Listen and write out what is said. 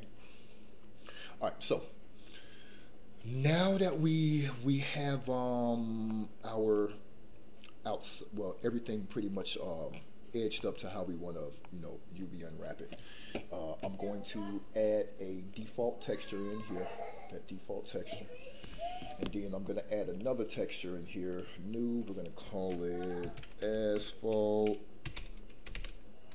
All right, so now that we have everything pretty much edged up to how we want to, UV unwrap it. I'm going to add a default texture in here, that default texture, and then I'm going to add another texture in here, new. We're going to call it asphalt